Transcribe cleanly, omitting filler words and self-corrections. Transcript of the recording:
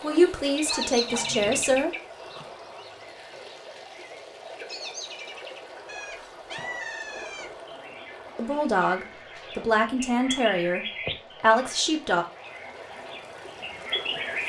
Will you please to take this chair, sir? The Bulldog, the Black and Tan Terrier, Alex Sheepdog.